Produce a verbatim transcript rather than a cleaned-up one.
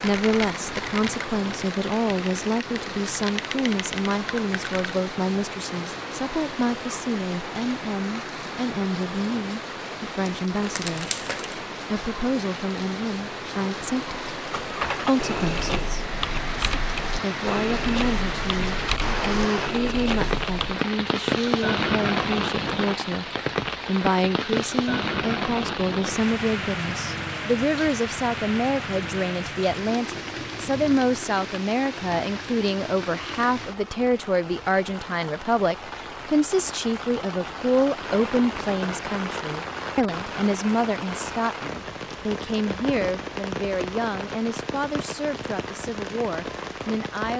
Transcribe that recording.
Nevertheless, the consequence of it all was likely to be some coolness in my feelings towards both my mistresses. Separate my Christina with M M and M. de Vigny, the French ambassador. A proposal from M M I accepted. Consequences. Therefore I recommend her to you, and you will please me much by continuing to shew your care and friendship towards her, and by increasing, if possible, the sum of your goodness. The rivers of South America drain into the Atlantic. Southernmost South America, including over half of the territory of the Argentine Republic, consists chiefly of a cool, open plains country. Ireland and his mother in Scotland. They came here when very young, and his father served throughout the Civil War in an Iowa